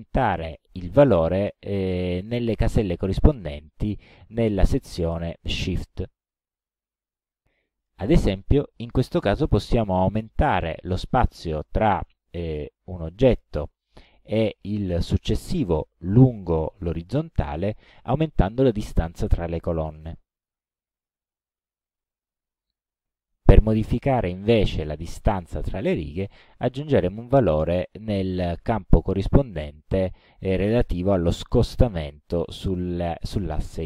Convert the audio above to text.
entrare il valore nelle caselle corrispondenti nella sezione Shift. Ad esempio, in questo caso possiamo aumentare lo spazio tra un oggetto e il successivo lungo l'orizzontale, aumentando la distanza tra le colonne. Per modificare invece la distanza tra le righe, aggiungeremo un valore nel campo corrispondente relativo allo scostamento sull'asse